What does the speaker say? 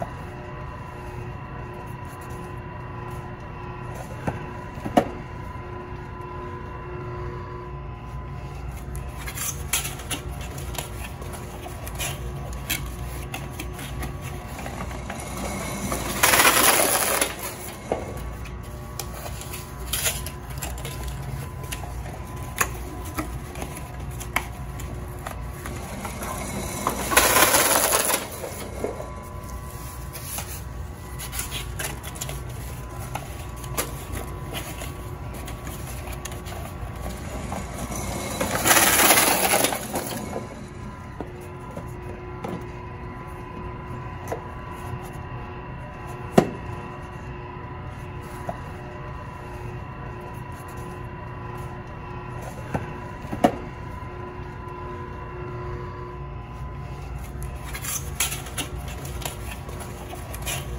(no speech)